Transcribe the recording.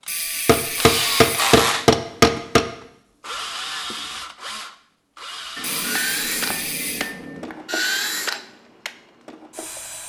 (no speech)